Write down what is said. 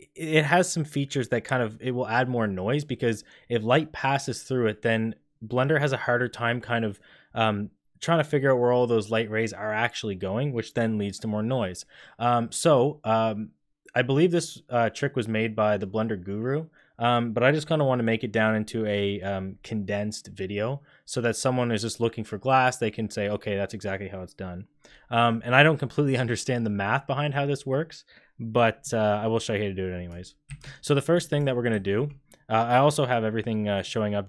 it has some features that kind of, it will add more noise, because if light passes through it, then Blender has a harder time kind of trying to figure out where all those light rays are actually going, which then leads to more noise. I believe this trick was made by the Blender Guru, but I just kind of want to make it down into a condensed video so that someone is just looking for glass, they can say, okay, that's exactly how it's done. And I don't completely understand the math behind how this works, but I will show you how to do it anyways. So the first thing that we're going to do, I also have everything showing up